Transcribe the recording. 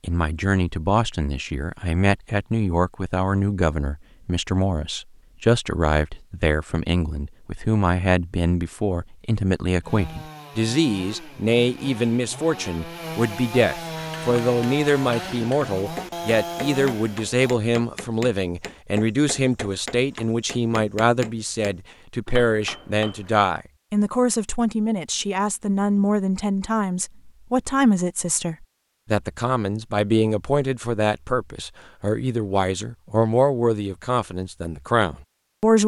In my journey to Boston this year, I met at New York with our new governor, Mr. Morris, just arrived there from England, with whom I had been before intimately acquainted. Disease, nay, even misfortune, would be death, for though neither might be mortal, yet either would disable him from living, and reduce him to a state in which he might rather be said to perish than to die. In the course of 20 minutes she asked the nun more than 10 times, "What time is it, sister?" That the Commons, by being appointed for that purpose, are either wiser or more worthy of confidence than the Crown. Bourgeois